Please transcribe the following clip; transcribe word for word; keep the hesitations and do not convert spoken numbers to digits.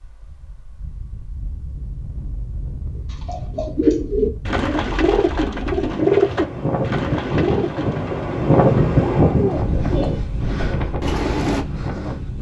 (no speech)